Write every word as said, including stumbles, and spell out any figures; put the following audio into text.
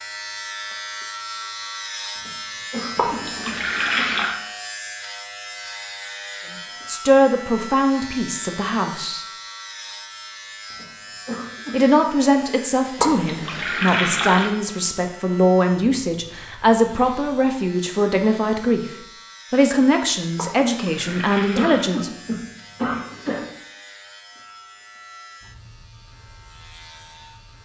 Stir the profound peace of the house. It did not present itself to him, notwithstanding his respect for law and usage, as a proper refuge for dignified grief. But his connections, education, and intelligence